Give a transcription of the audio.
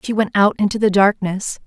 He went out into the darkness,